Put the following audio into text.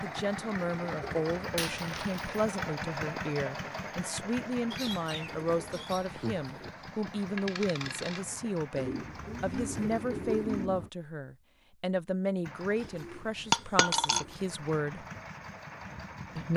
The gentle murmur of old ocean came pleasantly to her ear, and sweetly in her mind arose the thought of him whom even the winds and the sea obey, of his never-failing love to her, and of the many great and precious promises of his word.